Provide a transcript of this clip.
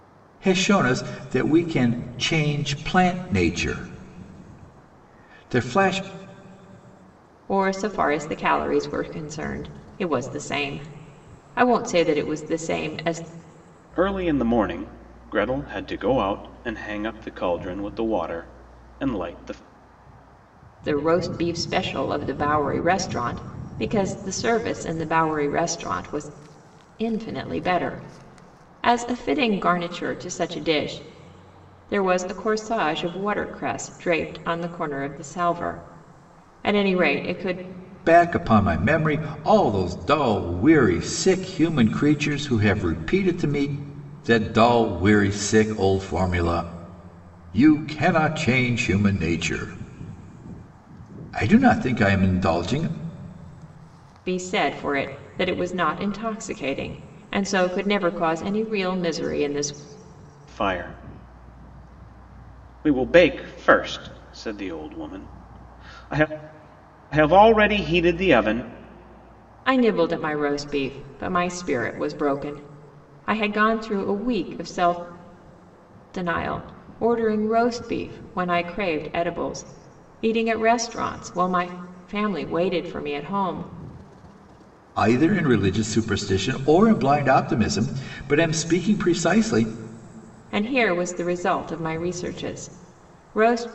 has shown us that we can change plant nature. The flash, or so far as the calories were concerned, it was the same. I won't say that it was the same as... Early in the morning, Gretel had to go out and hang up the cauldron with the water and light the roast beef special of the Bowery restaurant, because the service in the Bowery restaurant was infinitely better. As a fitting garniture to such a dish, there was a corsage of watercress draped on the corner of the salver. At any rate, it could back upon my memory all those dull, weary, sick human creatures who have repeated to me that dull, weary, sick old formula, "You cannot change human nature." I do not think I am indulging. Be said for it that it was not intoxicating, and so could never cause any real misery in this fire. "We will bake first," said the old woman. I have already heated the oven." I nibbled at my roast beef, but my spirit was broken. I had gone through a week of self-denial, ordering roast beef when I craved edibles, eating at restaurants while my family waited for me at home. Either in religious superstition or in blind optimism, but am speaking precisely. And here was the result of my researches. Roast